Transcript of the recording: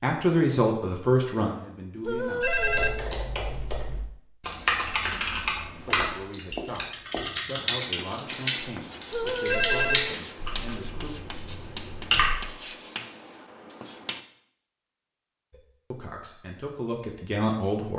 After the result of the first run had been duly announced, the place where we had stopped set out a lot of champagne, which they had brought with them, and Miss Wilcox, and took a look at the gallant old horse.